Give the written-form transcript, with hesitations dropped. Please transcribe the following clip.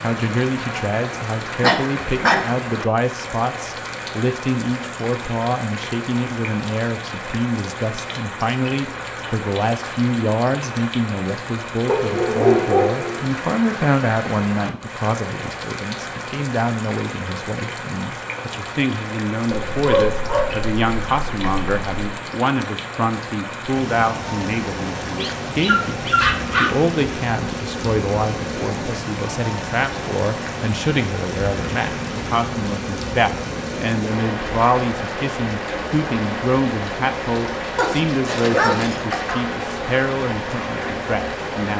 How gingerly she treads, how carefully picking out the driest spots, lifting each forepaw and shaking it with an air of supreme disgust, and finally, for the last few yards, making a reckless bolt for the front door. When the farmer found out one night the cause of the disturbance, he came down and awakened his wife, and such a thing had been known before this as a young costermonger having one of his front teeth pulled out to enable him to escape. The old attempt to destroy the life of poor pussy by setting traps for her and shooting her wherever met. The costermonger stepped, and amid volleys of hissing, hooting, groans, and catcalls, seemed as though he meant to speak his peril and threat. And now